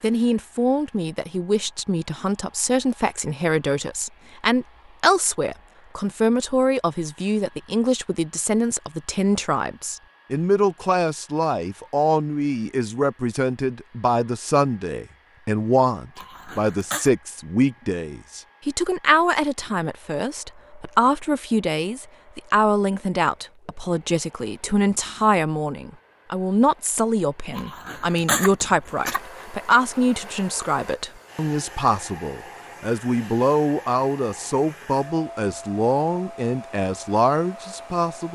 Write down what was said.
Then he informed me that he wished me to hunt up certain facts in Herodotus and elsewhere, confirmatory of his view that the English were the descendants of the 10 tribes. In middle-class life, ennui is represented by the Sunday and want by the 6 weekdays. He took an hour at a time at first, but after a few days, the hour lengthened out, apologetically, to an entire morning. I will not sully your pen, your typewriter, by asking you to transcribe it. As long as possible, as we blow out a soap bubble as long and as large as possible.